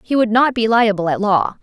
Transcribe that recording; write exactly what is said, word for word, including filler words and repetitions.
he would not be liable at law.